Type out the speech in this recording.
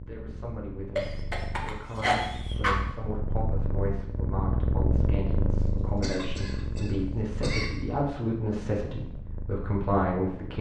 There was somebody with a somewhat pompous voice remarked upon the scantiness of accommodation and the absolute necessity of complying with the